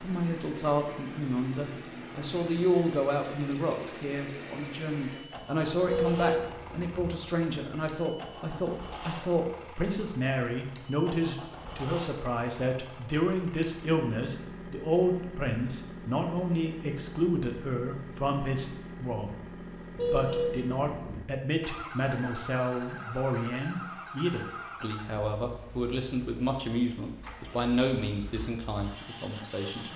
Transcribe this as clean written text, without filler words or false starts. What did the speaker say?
My little Tartan yonder, I saw the yawl go out from the rock here on the journey, and I saw it come back, and it brought a stranger, and I thought... Princess Mary noticed to her surprise that during this illness, the old prince not only excluded her from his role, but did not admit Mademoiselle Bourienne either. However, who had listened with much amusement, was by no means disinclined to the conversation.